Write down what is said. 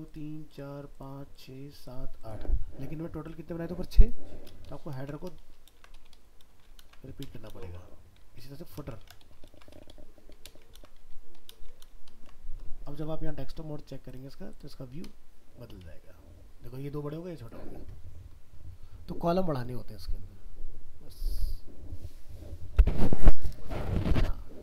3 4 5 6 7 8, लेकिन मैं टोटल कितने बनाए थे ऊपर 6, तो आपको हेडर को रिपीट करना पड़ेगा। इसी तरह से फुटर। अब जब आप यहाँ डेस्कटॉप मोड चेक करेंगे इसका, तो इसका व्यू बदल जाएगा। देखो ये 2 बड़े हो गए, ये छोटा हो गया। तो कॉलम बढ़ाने होते हैं इसके अंदर बस।